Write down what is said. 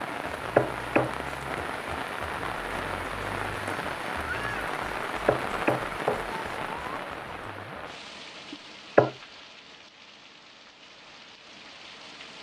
(no speech)